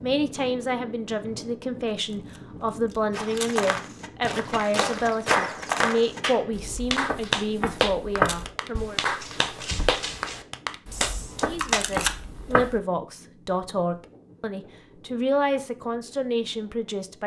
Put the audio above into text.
Many times I have been driven to the confession of the blundering anew. It requires ability to make what we seem agree with what we are. For more, please visit LibriVox.org to realise the consternation produced by